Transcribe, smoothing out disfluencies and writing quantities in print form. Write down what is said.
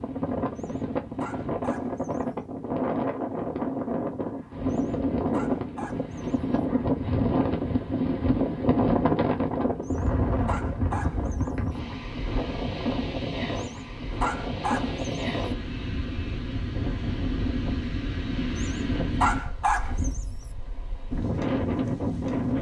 (no speech)